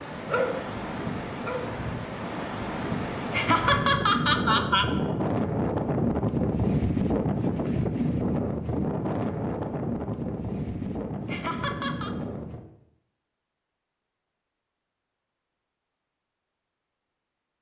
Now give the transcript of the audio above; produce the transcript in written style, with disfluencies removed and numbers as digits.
(no speech)